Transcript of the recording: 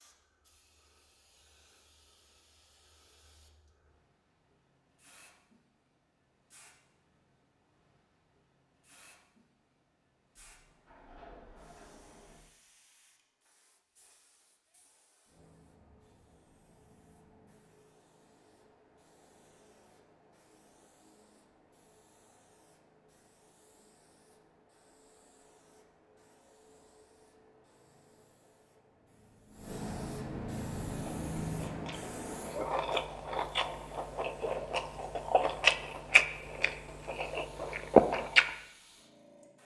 (no speech)